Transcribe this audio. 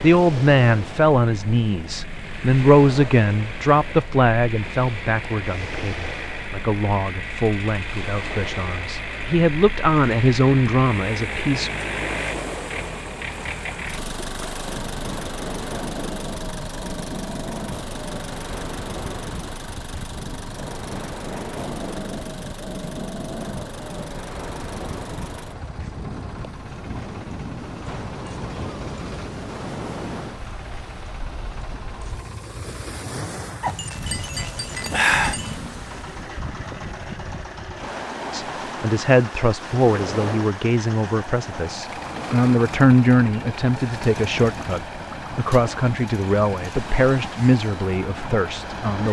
The old man fell on his knees, then rose again, dropped the flag, and fell backward on the pavement, like a log at full length with outstretched arms. He had looked on at his own drama as a piece and his head thrust forward as though he were gazing over a precipice. And on the return journey, attempted to take a shortcut across country to the railway, but perished miserably of thirst on the